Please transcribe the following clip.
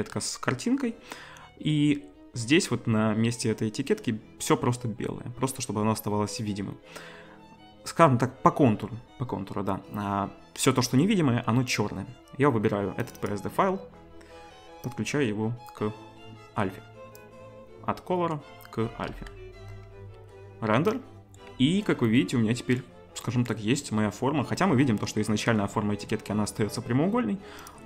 с картинкой. И здесь вот на месте этой этикетки все просто белое, просто чтобы оно оставалось видимым. Скажем так, по контуру, да. Все то, что невидимое, оно черное. Я выбираю этот PSD файл, подключаю его к альфе. От color к альфе. Рендер. И, как вы видите, у меня теперь, скажем так, есть моя форма. Хотя мы видим то, что изначальная форма этикетки, она остается прямоугольной.